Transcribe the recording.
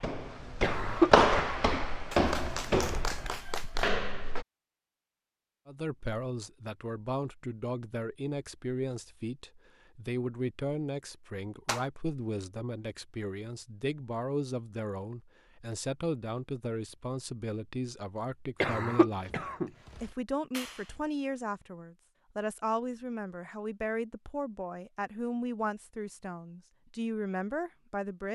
Other perils that were bound to dog their inexperienced feet, they would return next spring, ripe with wisdom and experience, dig burrows of their own, and settle down to the responsibilities of Arctic family life. If we don't meet for 20 years afterwards, let us always remember how we buried the poor boy at whom we once threw stones. Do you remember? By the bridge?